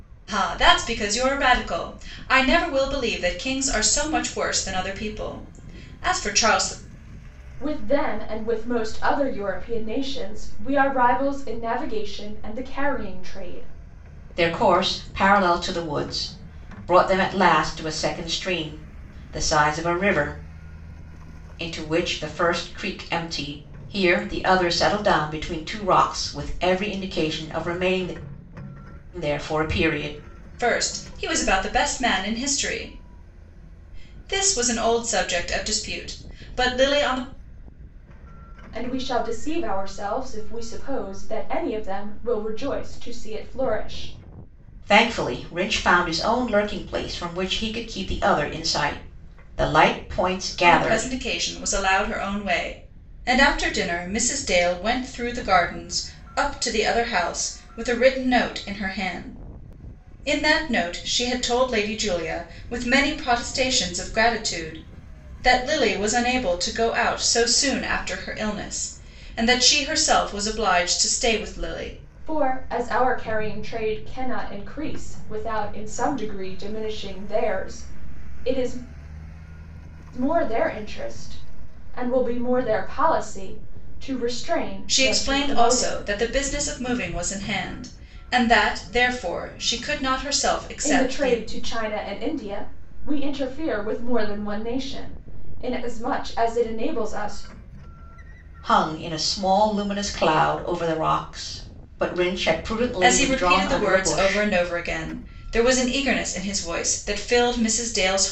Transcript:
"Ah, that's because you're a radical. I never will believe that kings are so much worse than other people. As for Charles..." "With them and with most other European nations, we are rivals in navigation and the carrying trade." Their course, parallel to the woods, brought them at last to a second stream, the size of a river, into which the first creek emptied. Here the other settled down between two rocks with every indication of remaining there for a period. First, he was about the best man in history. This was an old subject of dispute, but Lily on the... "And we shall deceive ourselves if we suppose that any of them will rejoice to see it flourish." Thankfully, Wrench found his own lurking place from which he could keep the other in sight. The light points gathered. On the present occasion was allowed her own way, and after dinner Mrs. Dale went through the gardens up to the other house with a written note in her hand. In that note she had told Lady Julia, with many protestations of gratitude, that Lily was unable to go out so soon after her illness, and that she herself was obliged to stay with Lily. "For, as our carrying trade cannot increase without in some degree diminishing theirs, it is more their interest, and will be more their policy, to restrain..." She explained also that the business of moving was in hand, and that, therefore, she could not herself accept... "In the trade to China and India, we interfere with more than one nation, inasmuch as it enables us..." Hung in a small luminous cloud over the rocks, but Wrench had prudently... As he repeated the words over and over again, there was an eagerness in his voice that filled Mrs. Dale's